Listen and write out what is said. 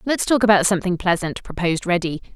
Let's talk about something pleasant proposed ready.